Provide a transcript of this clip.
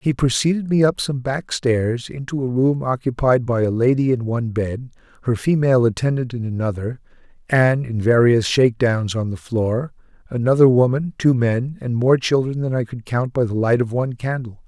He preceded me up some back stairs into a room occupied by a lady in one bed, her female attendant in another, and, in various shakedowns on the floor, another woman, 2 men, and more children than I could count by the light of one candle.